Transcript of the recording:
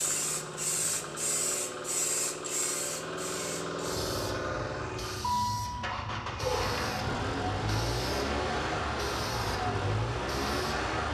(no speech)